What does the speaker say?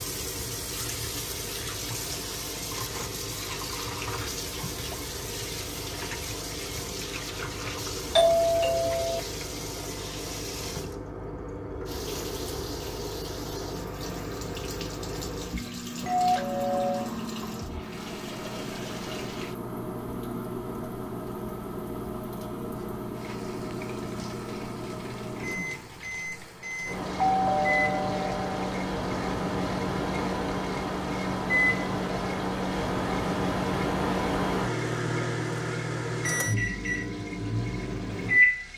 (no speech)